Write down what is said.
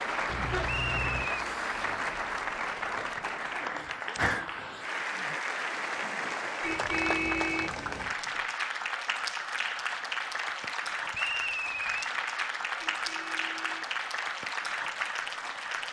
(no speech)